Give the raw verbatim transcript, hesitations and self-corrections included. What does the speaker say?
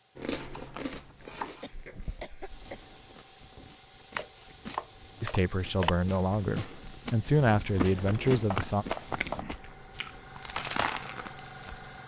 These tapers shall burn no longer. And soon after, the adventures of the song